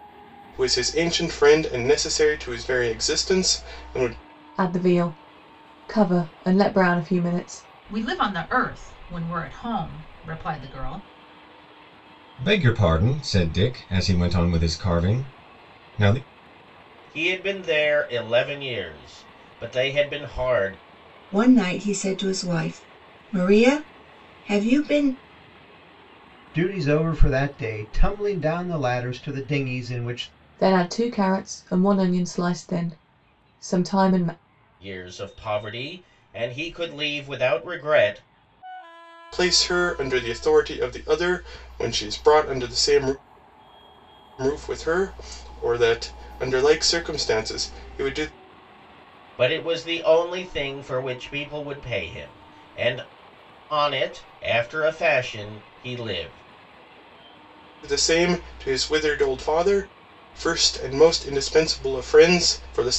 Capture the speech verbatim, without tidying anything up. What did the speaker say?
who is his ancient friend and necessary to his very existence, and would... Add the veal. Cover, and let brown a few minutes. We live on the earth when we're at home, replied the girl. Beg your pardon, said Dick, as he went on with his carving. Now the... He had been there eleven years, but they had been hard. One night he said to his wife, Maria, have you been... Duty's over for that day, tumbling down the ladders to the dinghies in which... Then add two carrots and one onion sliced thin. Some time and... Years of poverty, and he could leave without regret. Place her under the authority of the other when she is brought under the same roof with her, or that, under like circumstances, he would do... But it was the only thing for which people would pay him, and on it, after a fashion, he lived. The same to his withered old father, first and most indispensable of friends, for the